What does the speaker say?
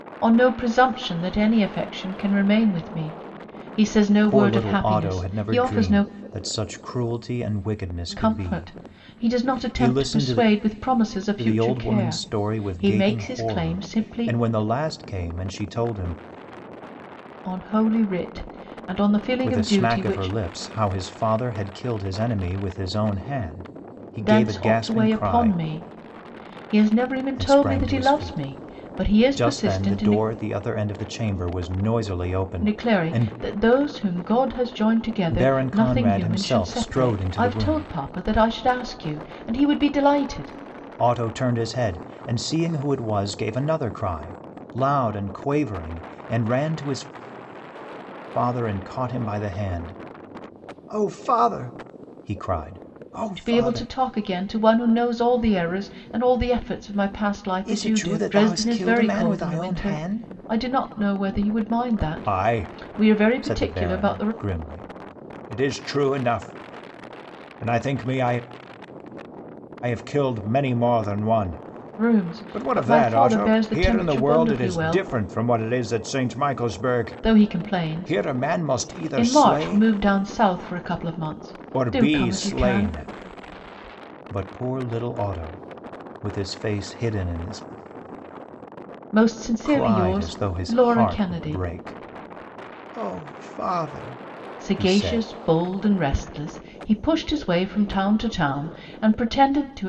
on no presumption that any affection can remain with me. He says no word of happiness. Otto had never dreamed that such cruelty and wickedness could be. He does not attempt to persuade with promises of future care. The old woman's story with he makes his claim simply. And when the last came and she told him, on Holy Writ, and on the feeling of duty with a smack of her lips, how his father had killed his enemy with his own hand, he gave a gasping cry. Upon me. He has never even told me that he loves me, but he is persistent in... Just then the door at the other end of the chamber was noisily opened, declaring that those whom God has joined together, Baron Conrad himself strode into the room. I've told Papa that I should ask you, and he would be delighted. Otto turned his head, and seeing who it was, gave another cry, loud and quavering, and ran to his father and caught him by the hand. "Oh, Father!" he cried. "Oh, to be able to talk again to one who knows all the errors and all the efforts of my past life as you do. Is it true that thou hast killed a man with thy own hand? I do not know whether you would mind that." "Aye," we are very particular about the grimly. "It is true enough, and I think me I have killed many more than one. Rooms. But what of that, Otto? Here in the world it is different from what it is at St. Michaelsburg. Though he complains. Here a man must either slay... In March we moved down south for a couple of months. Or be slain." But poor little Otto, with his face hidden in his... Most sincerely yours, as though his Laura heart Kennedy. Would break. "Oh, Father." Sagacious, bold and restless, he pushed his way from town to town and pretended to